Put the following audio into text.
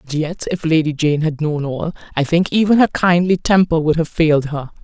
Yet, if Lady Jane had known all, I think even her kindly temper would have failed her.